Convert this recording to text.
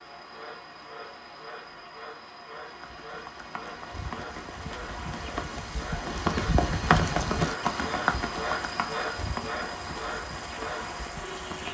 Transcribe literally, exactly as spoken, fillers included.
(no speech)